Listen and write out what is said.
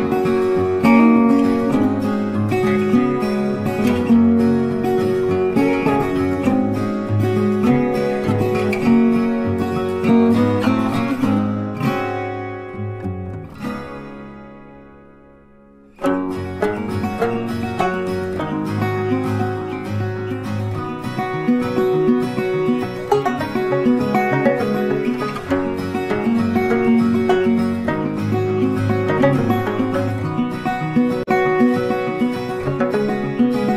(no speech)